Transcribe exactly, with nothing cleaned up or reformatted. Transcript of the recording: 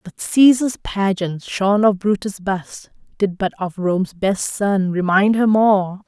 But Caesar's pageant, shorn of Brutus' bust, did but of Rome's best son remind her more